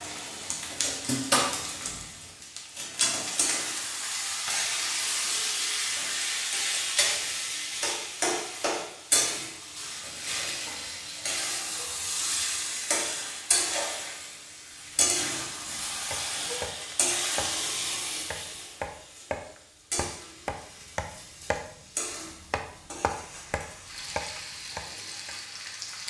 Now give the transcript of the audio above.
(no speech)